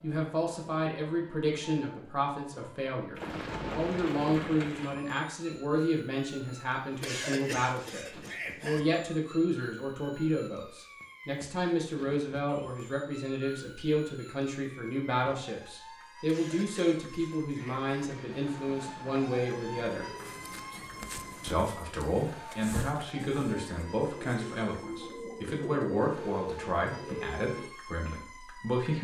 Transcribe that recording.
You have falsified every prediction of the prophets of failure. All year long cruise, not an accident worthy of mention has happened to a single battleship, nor yet to the cruisers or torpedo boats. Next time Mr. Roosevelt or his representatives appeal to the country for new battleships, they will do so to people whose minds have been influenced one way or the other. Self, after all, and perhaps he could understand both kinds of eloquence. If it were worthwhile to try, he added grimly. But he